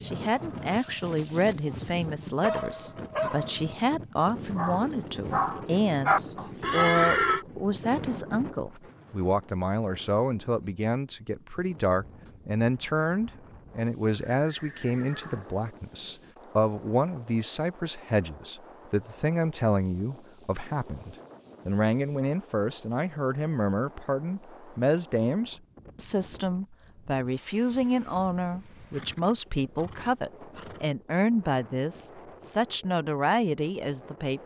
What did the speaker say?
She hadn't actually read his famous letters, but she had often wanted to. And, or was that his uncle? We walked a mile or so until it began to get pretty dark, and then turned, and it was as we came into the blackness of one of these cypress hedges that the thing I'm telling you of happened. Then Rangan went in first, and I heard him murmur, "Pardon, mesdames?" System by refusing an honor which most people covet, and earn by this such notoriety as the paper